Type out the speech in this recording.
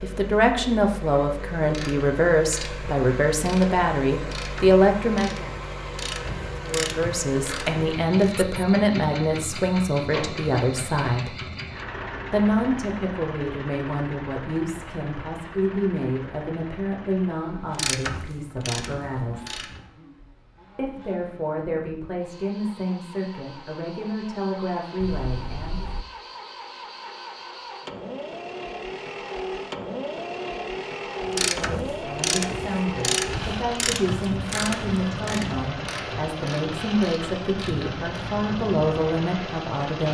If the direction of flow of current be reversed by reversing the battery, the electromagnet reverses and the end of the permanent magnet swings over to the other side. The non-technical reader may wonder what use can possibly be made of an apparently non-operative piece of apparatus. If therefore there be placed in the same circuit a regular telegraph relay without producing a sound in the telephone, as the makes and breaks of the key are far below the limit of audibility.